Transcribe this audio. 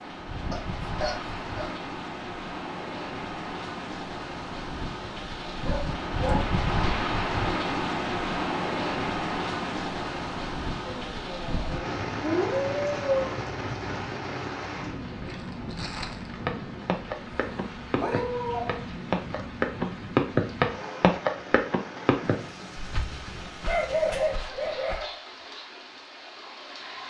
(no speech)